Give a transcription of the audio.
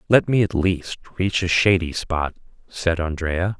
"Let me at least reach a shady spot," said Andrea.